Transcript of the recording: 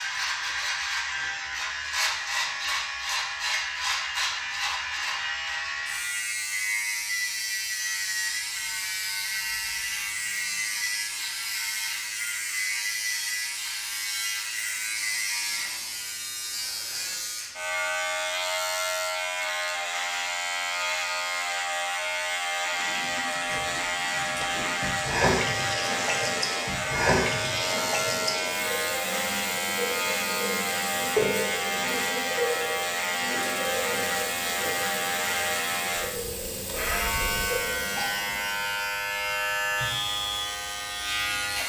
(no speech)